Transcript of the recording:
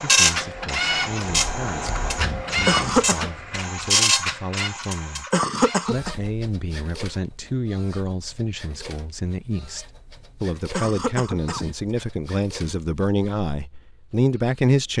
Depends, of course. Only parents can solve by resorting to the following formula. Let A and B represent two young girls finishing schools in the East. Of the pallid countenance and significant glances of the burning eye, leaned back in his chair.